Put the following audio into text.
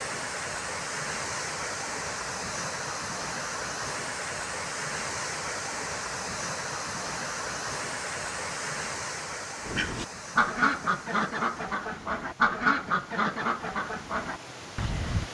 (no speech)